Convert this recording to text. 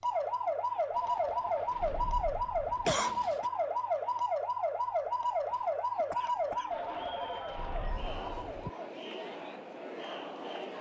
(no speech)